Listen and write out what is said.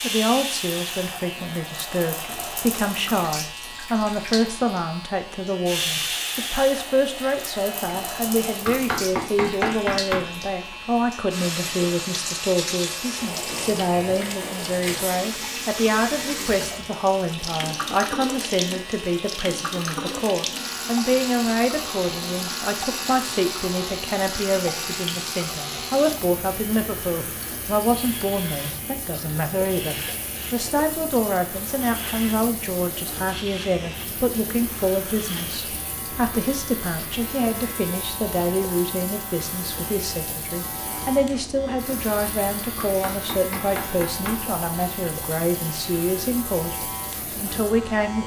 But the old seals, when frequently disturbed, become shy, and on the first alarm take to the water. It pays first rate so far, and we had very fair fees all the way there and back. Oh, I couldn't interfere with Mr. Thornbill's business, said Aileen, looking very grave. At the ardent request of the whole empire, I condescended to be the president of the court, and being arrayed accordingly, I took my seat beneath a canopy erected in the centre. I was brought up in Liverpool, but I wasn't born there. That doesn't matter either. The stable door opens, and out comes old George as hearty as ever, but looking full of business. After his departure, he had to finish the daily routine of business with his secretary, and then he still had to drive round to call on a certain great personage on a matter of grave and serious import, until we came